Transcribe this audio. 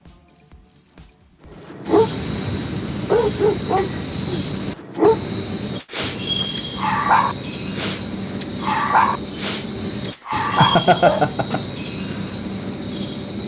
(no speech)